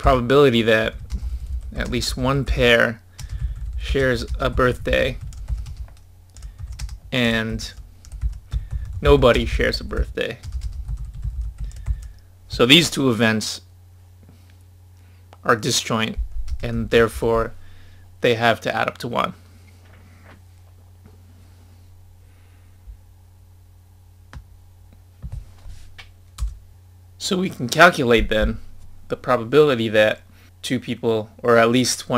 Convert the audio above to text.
probability that at least one pair shares a birthday and nobody shares a birthday. So these two events are disjoint, and therefore they have to add up to 1. So we can calculate then the probability that two people, or at least one